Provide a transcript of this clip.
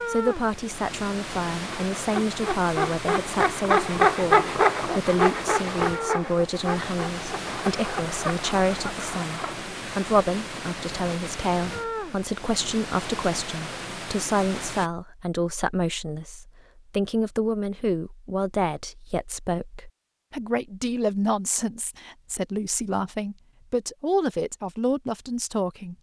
So the party sat round the fire in the same little parlour where they had sat so often before, with the lutes and reeds embroidered on the hangings, and Icarus in the chariot of the sun. And Robin, after telling his tale, answered question after question, till silence fell, and all sat motionless, thinking of the woman who, while dead, yet spoke. "A great deal of nonsense," said Lucy, laughing, "but all of it of Lord Lufton's talking.